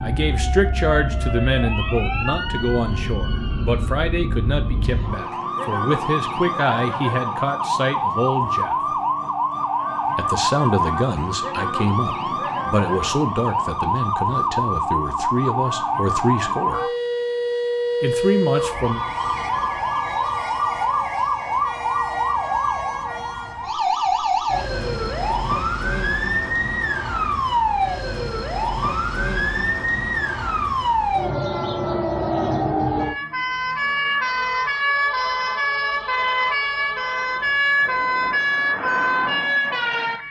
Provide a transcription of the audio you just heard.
I gave strict charge to the men in the boat not to go on shore, but Friday could not be kept back, for with his quick eye he had caught sight of old Jeff. At the sound of the guns, I came up, but it was so dark that the men could not tell if there were 3 of us or 80. In 3 months from